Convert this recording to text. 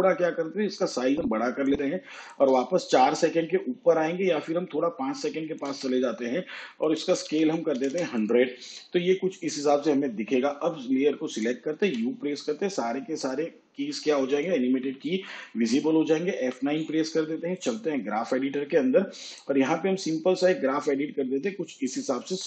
क्या करते हैं, इसका साइज हम बड़ा कर लेते हैं और वापस 4 सेकंड के ऊपर आएंगे या फिर हम थोड़ा 5 सेकंड के पास चले जाते हैं और इसका स्केल हम कर देते हैं 100। तो ये कुछ इस हिसाब से हमें दिखेगा। अब लेयर को सिलेक्ट करते हैं, यू प्रेस करते हैं, सारे के सारे कीज क्या हो जाएंगे, एनिमेटेड की विजिबल हो जाएंगे। F9 प्रेस कर देते हैं, चलते हैं ग्राफ एडिटर के अंदर और यहाँ पे हम सिंपल सा एक ग्राफ एडिट कर देते हैं कुछ इस हिसाब से।